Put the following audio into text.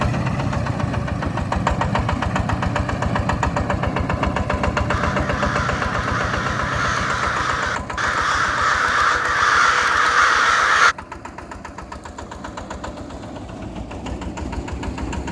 (no speech)